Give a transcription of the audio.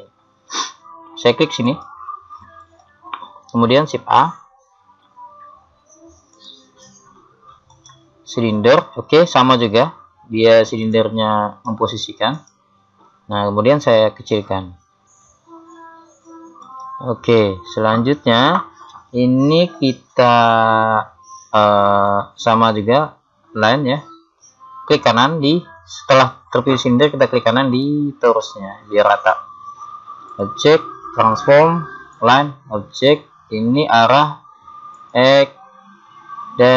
Saya klik sini, kemudian Shift A, silinder. Oke, sama juga dia silindernya memposisikan. Nah, kemudian saya kecilkan. Oke, selanjutnya ini kita sama juga line ya, klik kanan di setelah terpilih silinder, kita klik kanan di torusnya biar rata. Objek, transform, line, objek, ini arah X